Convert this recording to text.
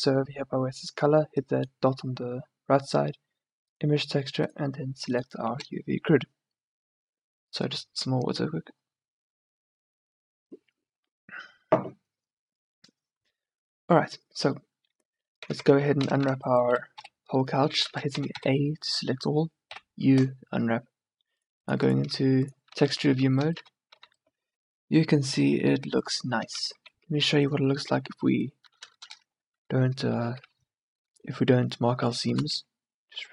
So we have our SS color, hit that dot on the right side, image texture, and then select our UV grid. So just some more water quick. Alright, so let's go ahead and unwrap our whole couch by hitting A to select all, U, unwrap. Now going into texture view mode, you can see it looks nice. Let me show you what it looks like if we don't mark our seams. Just